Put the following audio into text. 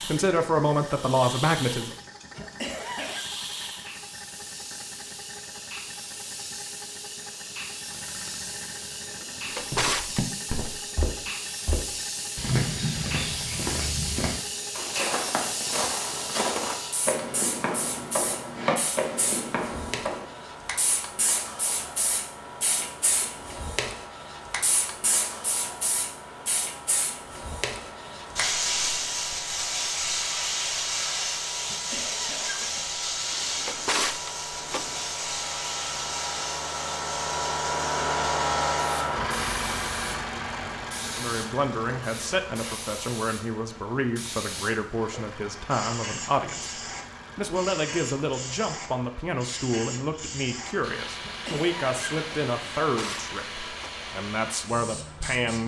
Consider for a moment that the laws of magnetism. Blundering had set in a profession wherein he was bereaved for the greater portion of his time of an audience. Miss Willella gives a little jump on the piano stool and looked at me curious. A week I slipped in a third trick, and that's where the pan